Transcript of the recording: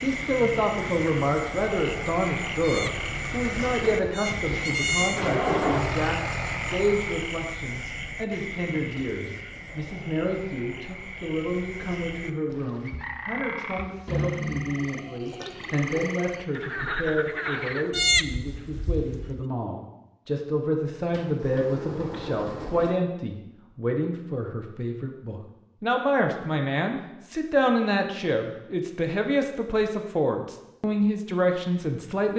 These philosophical remarks rather astonished Dora, who was not yet accustomed to the contrast between Jack's sage reflections and his tender years. Mrs. Merrithew took the little newcomer to her room, had her trunk settled conveniently, and then left her to prepare for the late tea which was waiting for them all. Just over the side of the bed was a bookshelf, quite empty, waiting for her favorite book. Now, Marthe, my man, sit down in that chair. It's the heaviest the place affords. Following his directions and slightly